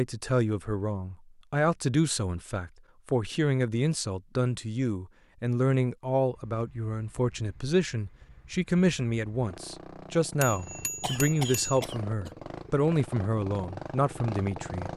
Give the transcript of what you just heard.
to tell you of her wrong. I ought to do so, in fact, for hearing of the insult done to you and learning all about your unfortunate position, she commissioned me at once, just now, to bring you this help from her, but only from her alone, not from Dmitri.